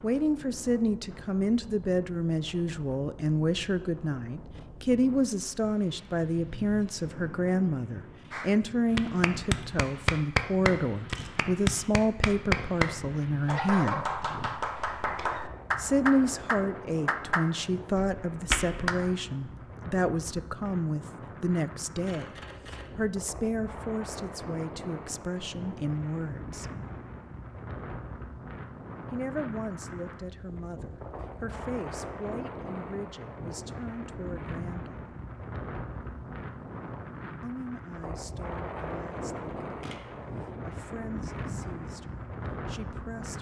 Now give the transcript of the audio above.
Waiting for Sydney to come into the bedroom as usual and wish her good night, Kitty was astonished by the appearance of her grandmother, entering on tiptoe from the corridor with a small paper parcel in her hand. Sydney's heart ached when she thought of the separation that was to come with the next day. Her despair forced its way to expression in words. He never once looked at her mother. Her face, white and rigid, was turned toward Randall. Longing eyes stole a last look at him. A frenzy seized her. She pressed